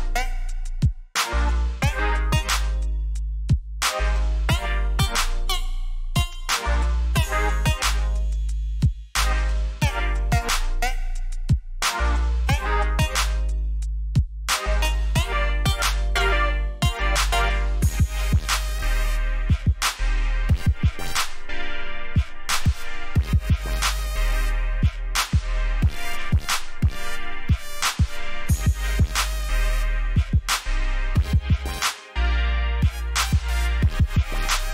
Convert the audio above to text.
(no speech)